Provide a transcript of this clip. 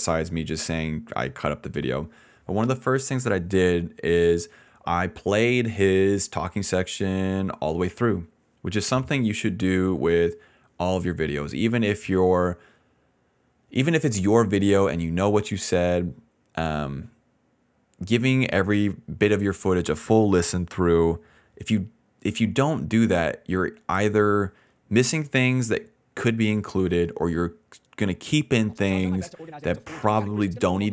besides me just saying I cut up the video. But one of the first things that I did is I played his talking section all the way through, which is something you should do with all of your videos. Even if it's your video and you know what you said, giving every bit of your footage a full listen through. If you don't do that, you're either missing things that could be included, or you're going to keep in things that probably don't need